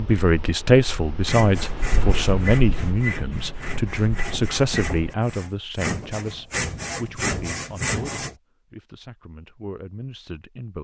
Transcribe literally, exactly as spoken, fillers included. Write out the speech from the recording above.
be very distasteful besides for so many communicants to drink successively out of the same chalice, which would be unavoidable if the sacrament were administered in both